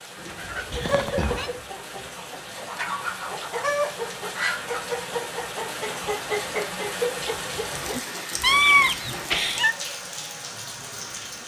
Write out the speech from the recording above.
(no speech)